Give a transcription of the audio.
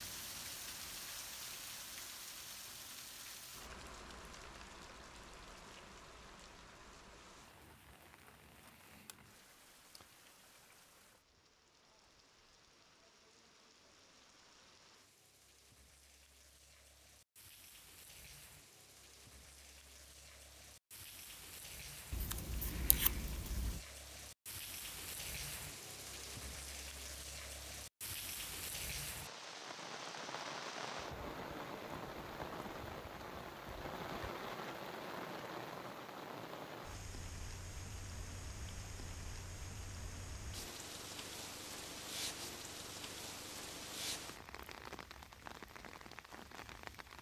(no speech)